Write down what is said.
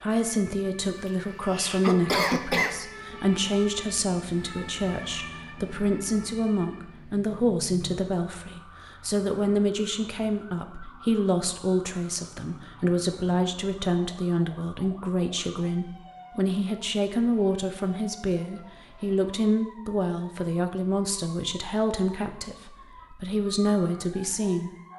Hyacinthia took the little cross from the neck of the prince, and changed herself into a church, the prince into a monk, and the horse into the belfry, so that when the magician came up, he lost all trace of them, and was obliged to return to the underworld in great chagrin. When he had shaken the water from his beard, he looked in the well for the ugly monster which had held him captive, but he was nowhere to be seen.